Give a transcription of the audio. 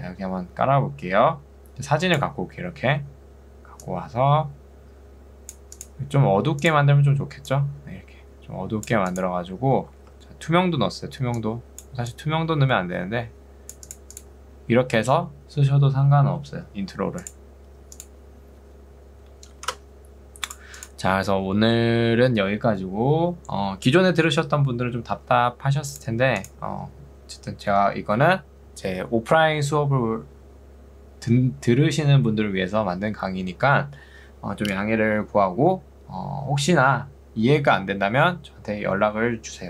여기 한번 깔아볼게요. 사진을 갖고 올게요. 이렇게 갖고 와서 좀 어둡게 만들면 좀 좋겠죠? 네, 이렇게 좀 어둡게 만들어가지고 투명도 넣었어요. 투명도. 사실 투명도 넣으면 안 되는데 이렇게 해서 쓰셔도 상관은 없어요. 인트로를. 자, 그래서 오늘은 여기까지고 기존에 들으셨던 분들은 좀 답답하셨을 텐데 어쨌든 제가 이거는 제 오프라인 수업을 들으시는 분들을 위해서 만든 강의니까 좀 양해를 구하고 혹시나 이해가 안 된다면 저한테 연락을 주세요.